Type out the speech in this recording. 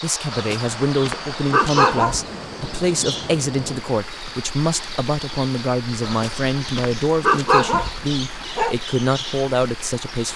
This cabaret has windows opening upon the place, a place of exit into the court, which must abut upon the gardens of my friend by a door of communication. It could not hold out at such a place